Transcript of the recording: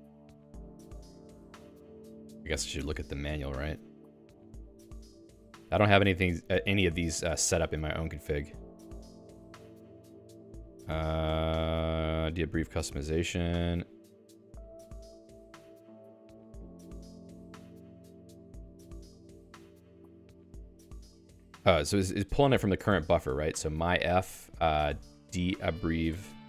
I guess I should look at the manual, right? I don't have any of these set up in my own config. Debrief customization. So it's pulling it from the current buffer, right? So myf deabbrev